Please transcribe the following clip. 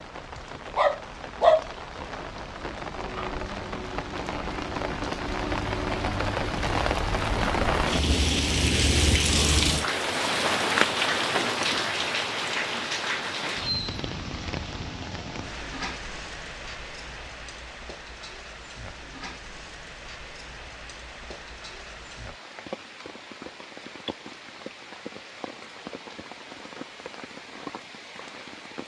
(no speech)